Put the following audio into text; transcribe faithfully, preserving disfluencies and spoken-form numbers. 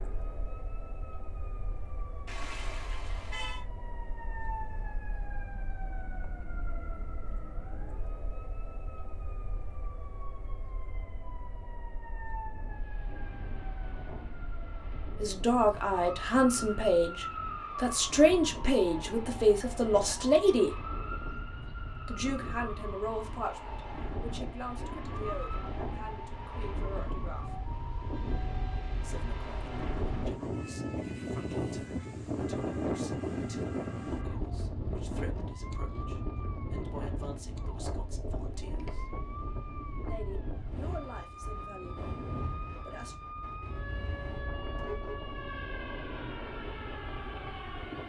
His dark-eyed, handsome page. That strange page with the face of the lost lady. The Duke handed him a roll of parchment, which he glanced critically over and handed to the Queen for her autograph. Seven o'clock, Generals, until Hawkins, which threatened his approach, and by advancing the Wisconsin Volunteers. Lady, your life is invaluable, but as